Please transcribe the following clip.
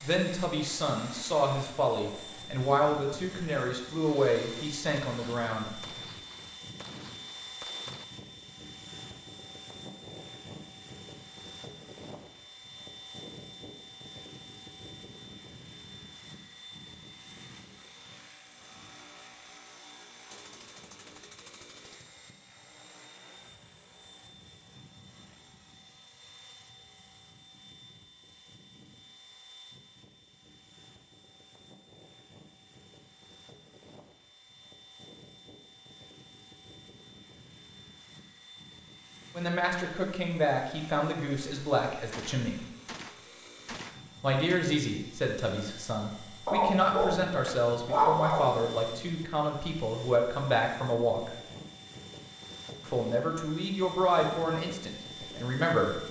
Then Tubby's son saw his folly, and while the two canaries flew away, he sank on the ground. When the master cook came back, he found the goose as black as the chimney. "My dear Zizi," said Tubby's son, "we cannot present ourselves before my father like two common people who have come back from a walk. Never to leave your bride for an instant, and remember,